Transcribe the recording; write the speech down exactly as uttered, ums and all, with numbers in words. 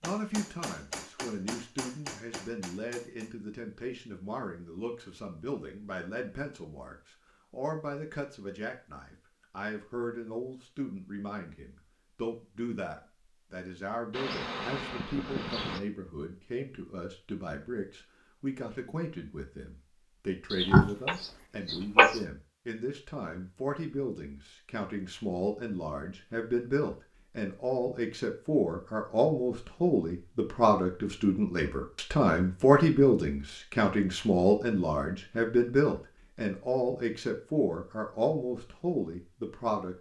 Not a few times when a new student has been led into the temptation of marring the looks of some building by lead pencil marks or by the cuts of a jackknife, I have heard an old student remind him, "Don't do that. That is our building." As the people of the neighborhood came to us to buy bricks, we got acquainted with them. They traded with us, and we with them. In this time, forty buildings, counting small and large, have been built, and all except four are almost wholly the product of student labor. This time, forty buildings, counting small and large, have been built, and all except four are almost wholly the product